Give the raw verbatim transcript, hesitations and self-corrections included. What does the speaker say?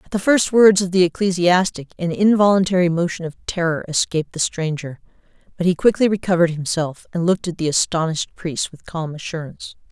At the first words of the ecclesiastic, an involuntary motion of terror escaped the stranger, but he quickly recovered himself and looked at the astonished priest with calm assurance.